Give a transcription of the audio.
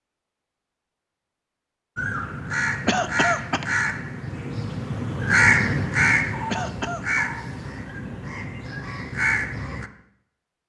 (no speech)